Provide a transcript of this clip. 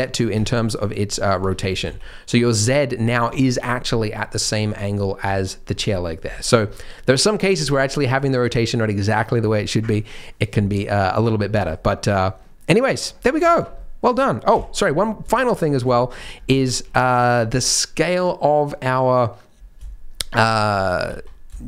to in terms of its rotation. So your Z now is actually at the same angle as the chair leg there. So there are some cases where actually having the rotation not exactly the way it should be, it can be a little bit better. But anyways, there we go. Well done. Oh, sorry, one final thing as well is the scale of our